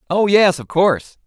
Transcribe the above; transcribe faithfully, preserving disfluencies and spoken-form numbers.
Oh yes, of course.